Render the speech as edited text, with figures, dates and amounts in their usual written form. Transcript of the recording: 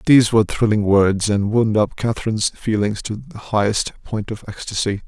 These were thrilling words and wound up Catherine's feelings to the highest point of ecstasy.